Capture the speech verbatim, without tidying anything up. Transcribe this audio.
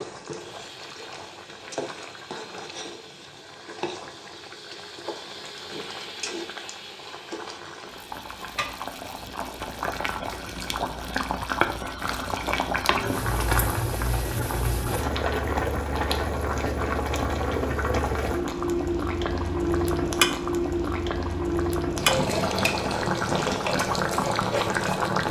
(no speech)